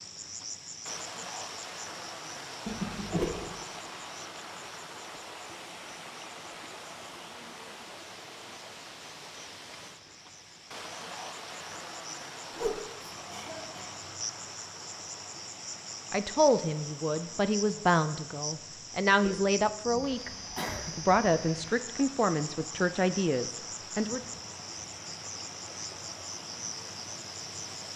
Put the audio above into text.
I told him he would, but he was bound to go, and now he's laid up for a week. Brought up in strict conformance with church ideas, and we're